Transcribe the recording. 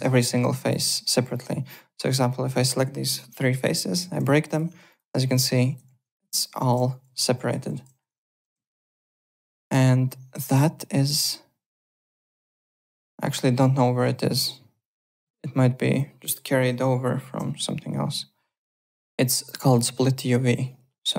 every single face separately. So, for example, if I select these 3 faces, I break them, as you can see, it's all separated. And that is, actually don't know where it is. It might be just carried over from something else. It's called split UV.